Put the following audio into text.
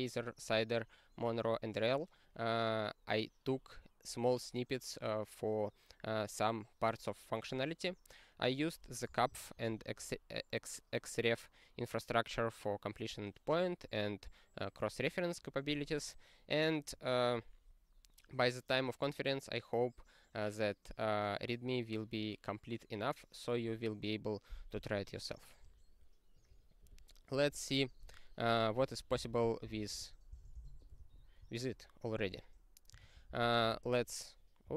Razer, Cider, Monroe, and RHEL, I took small snippets for some parts of functionality. I used the CAPF and Xref infrastructure for completion endpoint and cross-reference capabilities, and by the time of conference I hope that README will be complete enough so you will be able to try it yourself. Let's see what is possible with it already. Let's